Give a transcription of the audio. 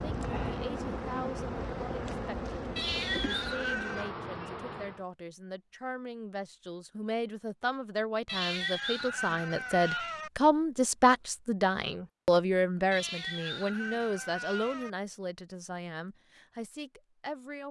80,000 were expected. The sage matrons who took their daughters, and the charming vestals who made with the thumb of their white hands the fatal sign that said, "Come, dispatch the dying." Of your embarrassment to me, when he knows that, alone and isolated as I am, I seek every